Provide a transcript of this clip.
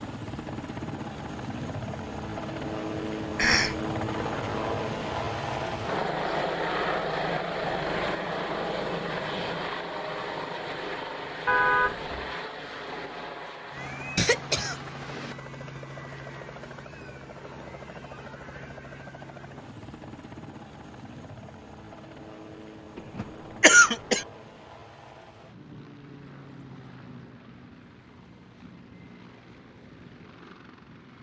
(no speech)